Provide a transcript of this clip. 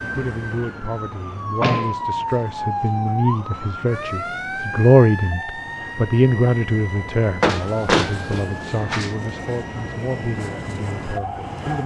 could have endured poverty, and while his distress had been the meed of his virtue, he gloried in it. But the ingratitude of the Turk and the loss of his beloved Saki were misfortunes more bitter and more terrible.